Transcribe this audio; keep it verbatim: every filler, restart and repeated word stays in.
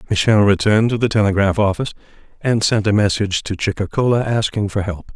Michelle returned to the telegraph office and sent a message to Chick-a-Cola asking for help.